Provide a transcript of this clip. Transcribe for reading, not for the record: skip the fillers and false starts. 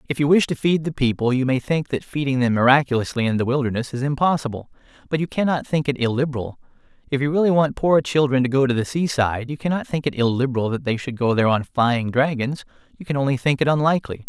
If you wish to feed the people, you may think that feeding them miraculously in the wilderness is impossible, but you cannot think it illiberal. If you really want poor children to go to the seaside, you cannot think it illiberal that they should go there on flying dragons. You can only think it unlikely.